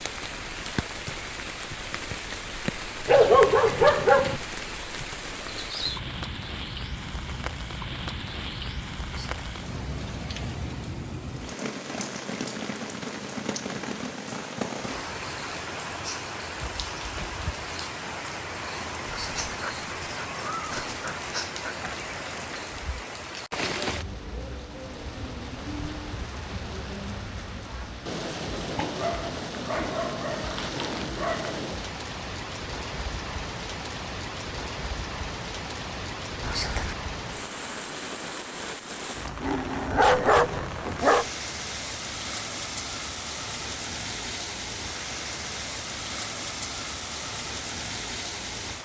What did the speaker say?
(no speech)